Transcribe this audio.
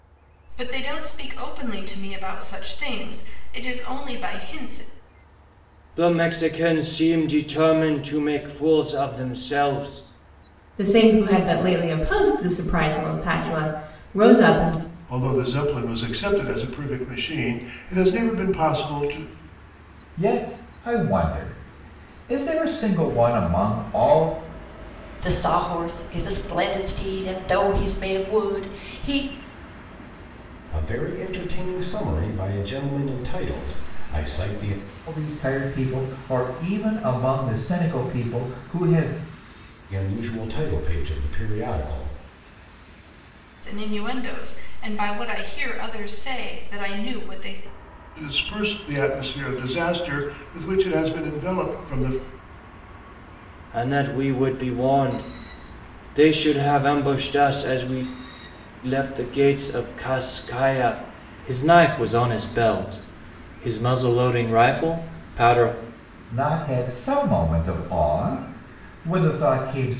But they don't speak openly to me about such things. It is only by hints. The Mexicans seem determined to make fools of themselves. The same who had but lately opposed the surprisal of Padua rose up and... Although the Zeppelin was accepted as a perfect machine, it has never been possible to... Yet, I wonder, is there a single one among all? The sawhorse is a splendid steed, and though he's made of wood, he... A very entertaining summary by a gentleman entitled, I cite the... All these tired people, or even among the cynical people who have... The unusual title page of the periodical. And innuendos, and by what I hear others say, that I knew what they... To disperse the atmosphere of disaster with which it has been enveloped from the... And that we would be warned. They should have ambushed us as we left the gates of Kaskaya. His knife was on his belt. His muzzle-loading rifle, powder... Not had some moment of awe when the thought came...